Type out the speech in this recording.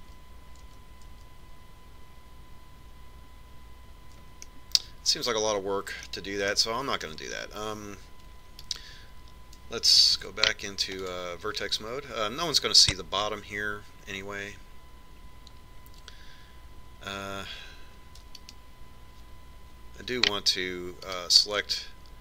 Seems like a lot of work to do that, so I'm not going to do that. Let's go back into vertex mode. No one's going to see the bottom here anyway. I do want to select